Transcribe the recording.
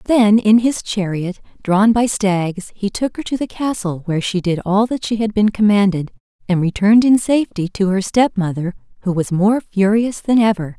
Then, in his chariot, drawn by stags, he took her to the castle, where she did all that she had been commanded, and returned in safety to her stepmother, who was more furious than ever.